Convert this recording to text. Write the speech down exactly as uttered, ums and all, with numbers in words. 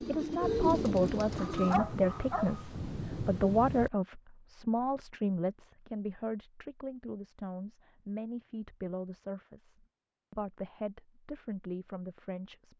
It is not possible to ascertain their thickness, but the water of small streamlets can be heard trickling through the stones many feet below the surface. About the head differently from the French